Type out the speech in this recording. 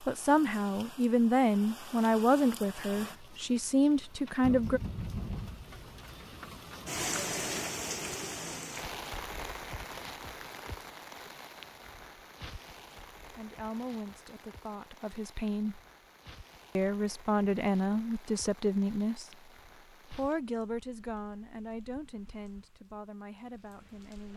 But somehow, even then, when I wasn't with her, she seemed to kind of grow. And Elmo winced at the thought of his pain. "There," responded Anna with deceptive meekness. "Poor Gilbert is gone, and I don't intend to bother my head about him any longer."